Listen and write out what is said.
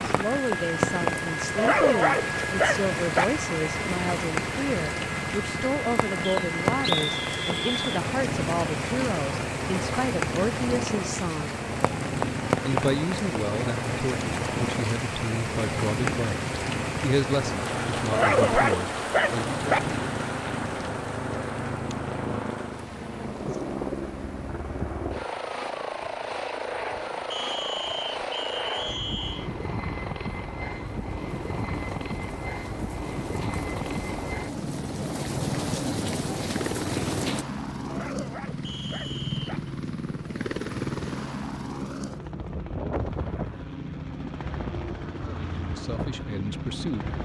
Slowly they sung and sleepily, with silver voices, mild and clear, which stole over the golden waters and into the hearts of all the heroes, in spite of Orpheus' song. And by using well that torches which he had obtained by broadened light, he has lessened, if not overpowered, selfish ends pursued.